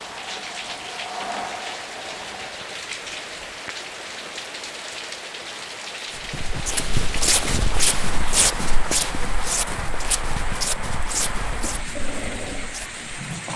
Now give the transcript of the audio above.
(no speech)